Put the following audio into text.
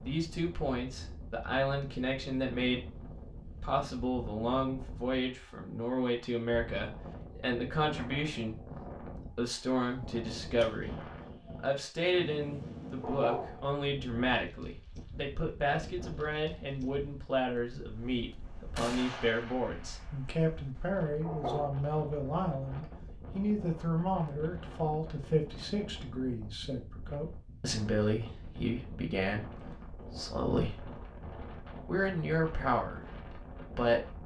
these 2 points, the island connection that made possible the long voyage from Norway to America, and the contribution of Storm to discovery. I've stated in the book only dramatically. They put baskets of bread and wooden platters of meat upon these bare boards. When Captain Perry was on Melville Island, he knew the thermometer to fall to 56 degrees, said Procope. Listen, Billy, he began slowly. We're in your power, but